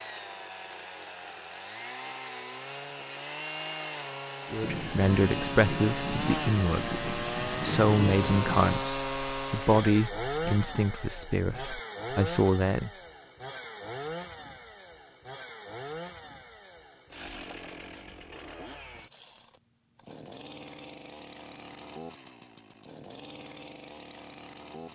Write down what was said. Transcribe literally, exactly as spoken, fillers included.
Wood rendered expressive of the inward, soul made incarnate, the body instinct with spirit, I saw then.